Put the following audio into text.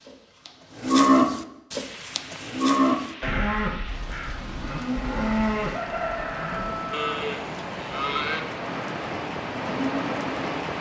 (no speech)